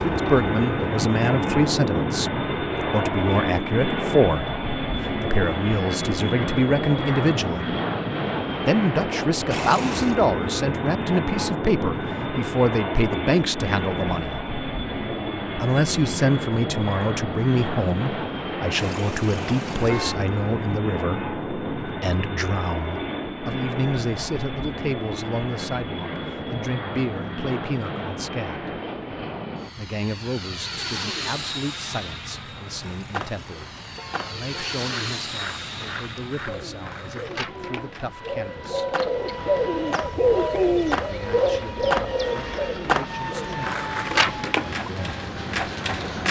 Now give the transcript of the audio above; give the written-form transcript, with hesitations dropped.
Fritz Bergmann was a man of 3 sentiments, or to be more accurate, 4, the pair of wheels deserving to be reckoned individually. Then Dutch risk $1,000 sent wrapped in a piece of paper before they'd pay the banks to handle the money. Unless you send for me tomorrow to bring me home, I shall go to a deep place I know in the river and drown. Of evenings they sit at little tables along the sidewalk and drink beer and play pinochle and scat. The gang of rovers stood in absolute silence, listening intently. A knife shone in his hand, and they heard the ripping sound as it clipped through the tough canvas. The night she had taken a fresh, patient strength from the camp.